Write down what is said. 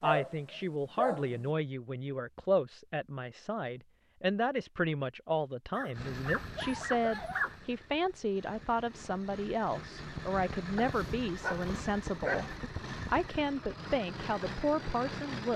I think she will hardly annoy you when you are close at my side, and that is pretty much all the time, isn't it? She said, he fancied I thought of somebody else, or I could never be so insensible. I can but think how the poor parson looked